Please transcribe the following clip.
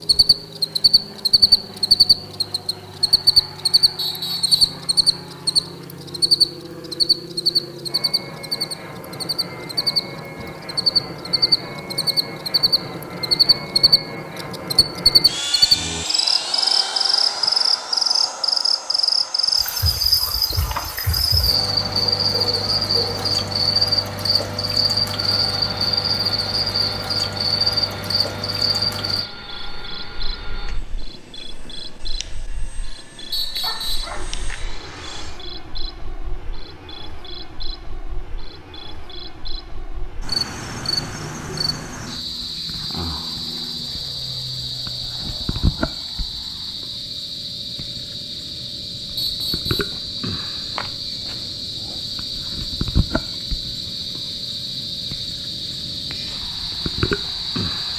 (no speech)